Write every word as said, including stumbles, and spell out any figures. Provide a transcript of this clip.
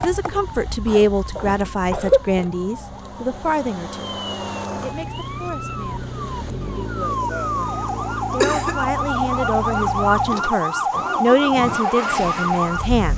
It is a comfort to be able to gratify such grandees with a farthing or two. It makes the poorest man feel that he can do good for him. Dale quietly handed over his watch and purse, noting as he did so the man's hand.